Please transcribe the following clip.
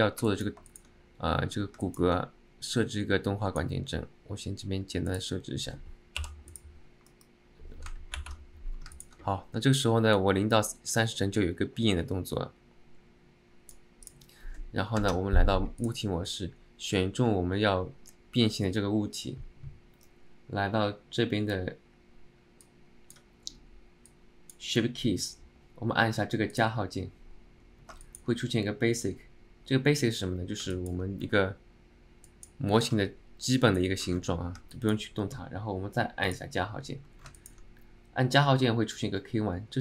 要做的这个骨骼啊，设置一个动画关键帧，我先这边简单的设置一下。好，那这个时候呢，我0到30帧就有一个闭眼的动作。然后呢，我们来到物体模式，选中我们要变形的这个物体，来到这边的 Shift Keys， 我们按一下这个加号键，会出现一个 Basic。这个 Basic 是什么呢？就是我们一个模型的基本的一个形状啊，不用去动它。然后我们再按一下加号键，按加号键会出现一个 K1。